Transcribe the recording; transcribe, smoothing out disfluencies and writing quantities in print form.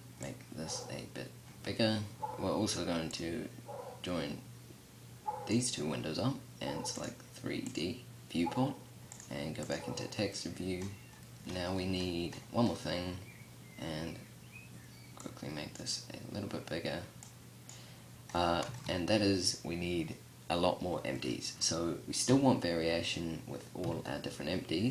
make this a bit bigger. We're also going to join these two windows up and select 3D viewport and go back into text view. Now we need one more thing, and quickly make this a little bit bigger, and that is we need a lot more empties. So we still want variation with all our different empties.